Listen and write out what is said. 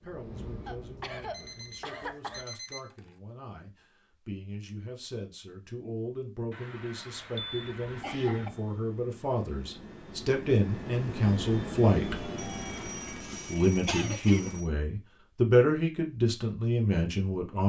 Perils were closing rapidly, and the circle was fast darkening, when I, being as you have said, sir, too old and broken to be suspected of any feeling for her but a father's, stepped in and counselled flight. Limited human way, the better he could distantly imagine what